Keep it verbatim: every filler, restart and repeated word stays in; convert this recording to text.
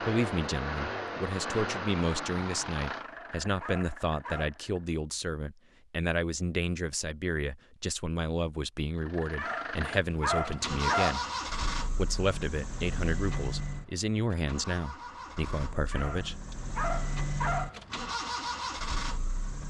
Believe me, gentlemen, what has tortured me most during this night has not been the thought that I'd killed the old servant, and that I was in danger of Siberia just when my love was being rewarded, and heaven was open to me again. What's left of it, eight hundred rubles, is in your hands now, Nikolai Parfenovich.